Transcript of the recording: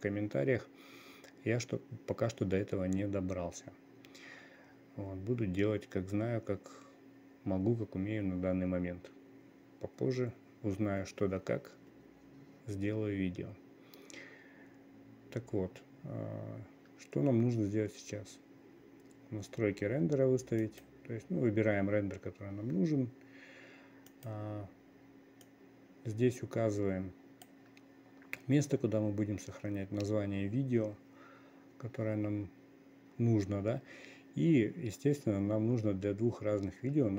комментариях. Я пока что до этого не добрался. Вот, буду делать как знаю, как могу, как умею на данный момент. Попозже узнаю, что да как, сделаю видео. Так вот, что нам нужно сделать сейчас? Настройки рендера выставить. То есть, выбираем рендер, который нам нужен. Здесь указываем место, куда мы будем сохранять название видео, которое нам нужно, да. И, естественно, нам нужно для двух разных видео